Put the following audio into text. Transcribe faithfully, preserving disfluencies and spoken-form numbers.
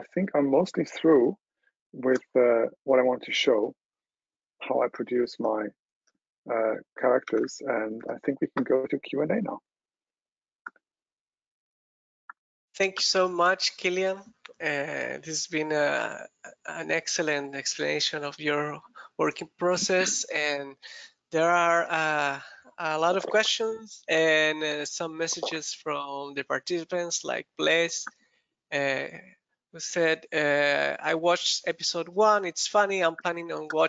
I think I'm mostly through with uh, what I want to show, how I produce my uh, characters, and I think we can go to Q and A now. Thank you so much, Kilian. Uh, this has been a, an excellent explanation of your working process, and there are uh, a lot of questions and uh, some messages from the participants, like Blaise, uh, who said, uh, I watched episode one, it's funny, I'm planning on watching